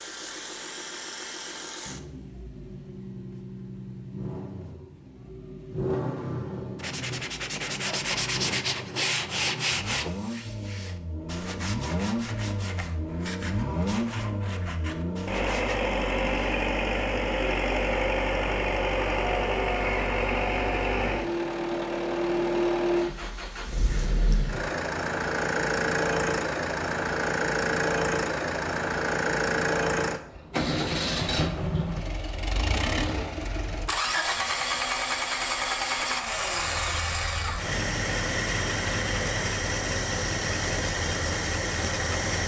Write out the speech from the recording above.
(no speech)